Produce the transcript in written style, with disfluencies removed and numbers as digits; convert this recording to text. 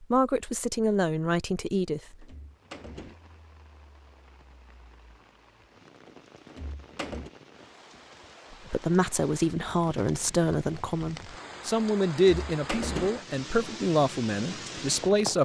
Margaret was sitting alone writing to Edith. But the matter was even harder and sterner than common. Some women did, in a peaceable and perfectly lawful manner, display suffering